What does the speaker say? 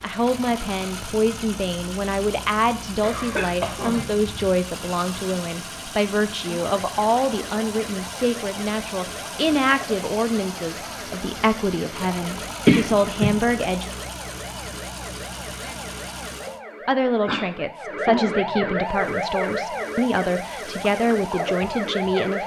I held my pen poised in vain when I would add to Dulcie's life some of those joys that belong to women, by virtue of all the unwritten, sacred, natural, inactive ordinances of the equity of heaven. She sold Hamburg edge, other little trinkets, such as they keep in department stores, and the other, together with the jointed Jimmy and the